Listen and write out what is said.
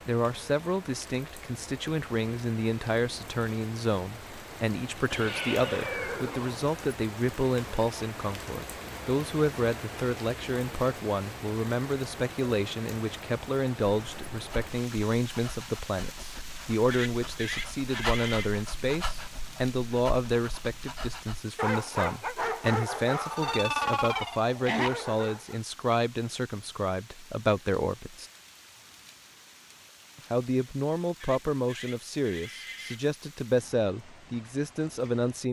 There are several distinct constituent rings in the entire Saturnian zone, and each perturbs the other, with the result that they ripple and pulse in concord. Those who have read the third lecture in Part 1 will remember the speculation in which Kepler indulged respecting the arrangements of the planets, the order in which they succeeded one another in space, and the law of their respective distances from the Sun, and his fanciful guess about the 5 regular solids inscribed and circumscribed about their orbits. How the abnormal proper motion of Sirius suggested to Bessel the existence of an unseen